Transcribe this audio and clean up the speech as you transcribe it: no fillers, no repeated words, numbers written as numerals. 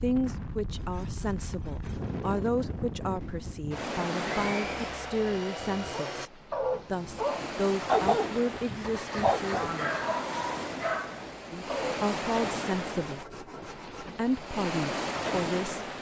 Things which are sensible are those which are perceived by the 5 exterior senses, thus those outward existences are called sensible, and parties for this